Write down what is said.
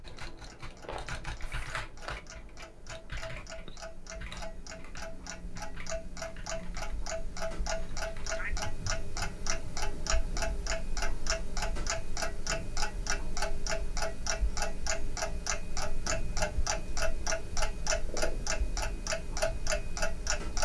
(no speech)